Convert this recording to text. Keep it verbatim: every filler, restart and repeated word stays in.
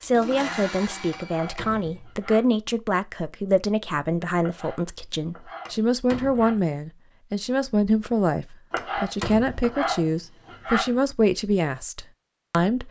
Sylvia heard them speak of Aunt Connie, the good-natured black cook who lived in a cabin behind the Fultons' kitchen. She must win her one man, and she must win him for life. But she cannot pick or choose, for she must wait to be asked. Mind,